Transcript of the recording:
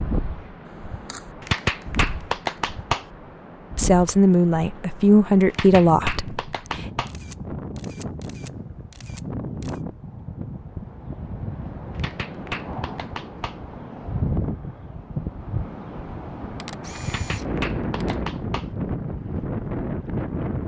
Sails in the moonlight, a few hundred feet aloft.